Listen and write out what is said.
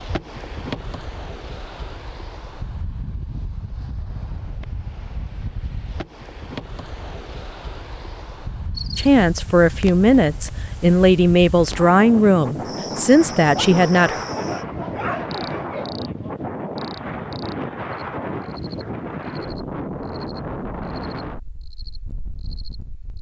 Chance for a few minutes in Lady Mabel's drawing room. Since that she had not